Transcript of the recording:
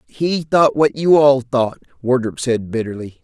He thought what you all thought, Wardrop said bitterly.